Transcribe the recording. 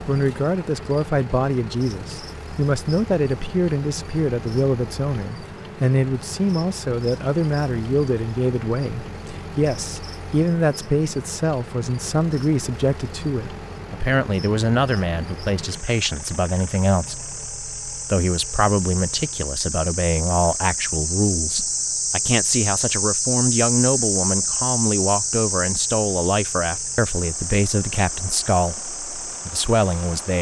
When regarded this glorified body of Jesus, we must note that it appeared and disappeared at the will of its owner, and it would seem also that other matter yielded and gave it way. Yes, even that space itself was in some degree subjected to it. Apparently there was another man who placed his patience above anything else, though he was probably meticulous about obeying all actual rules. I can't see how such a reformed young noblewoman calmly walked over and stole a life raft carefully at the base of the captain's skull. The swelling was there.